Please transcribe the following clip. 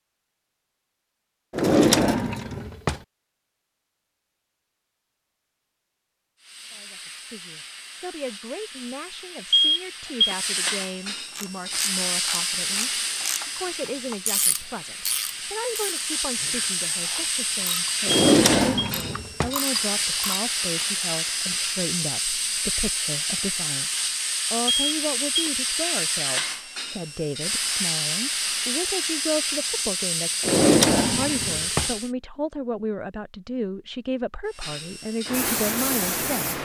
There'll be a great gnashing of senior teeth after the game, remarked Nora confidently. Of course, it isn't exactly pleasant, but I'm going to keep on speaking to her just the same. Eleanor dropped the small spade she held and straightened up, the picture of defiance. I'll tell you what we'll do to square ourselves, said David, smiling. We'll take you girls to the football game next week. A party for us, but when we told her what we were about to do, she gave up her party and agreed to go to mine instead.